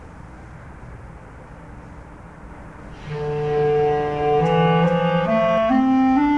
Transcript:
(no speech)